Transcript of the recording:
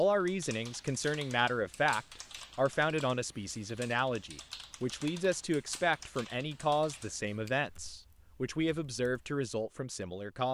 All our reasonings concerning matter of fact are founded on a species of analogy, which leads us to expect from any cause the same events, which we have observed to result from similar causes.